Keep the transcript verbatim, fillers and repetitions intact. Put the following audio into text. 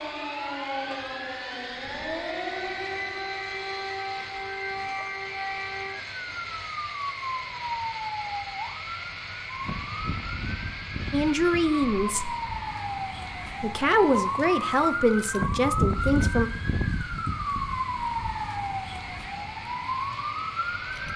Tangerines. The cat was great help in suggesting things from